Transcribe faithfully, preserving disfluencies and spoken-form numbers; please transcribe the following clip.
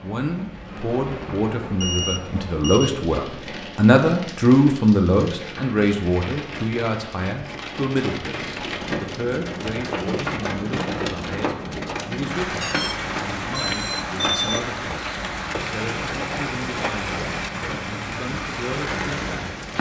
One poured water from the river into the lowest well. Another drew from the lowest and raised water two yards higher to a middle place. The third raised water from the middle to the highest place. He was with them, and his mind was in some other place. There was nothing to keep him divided, and to run further and back